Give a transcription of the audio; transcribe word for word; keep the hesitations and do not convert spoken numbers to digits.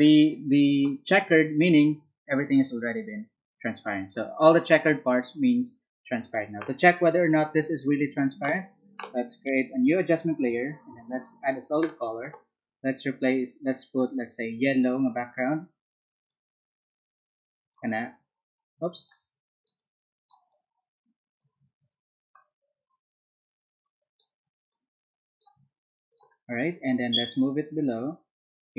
be, be checkered, meaning everything has already been transparent. So all the checkered parts means transparent. Now to check whether or not this is really transparent, let's create a new adjustment layer and then let's add a solid color. Let's replace, let's put, let's say yellow in the background. And that, oops. Alright, and then let's move it below.